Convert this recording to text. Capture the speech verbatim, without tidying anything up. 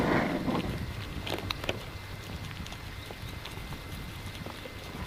(no speech)